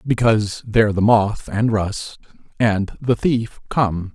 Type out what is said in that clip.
because there the moth and rust and the thief come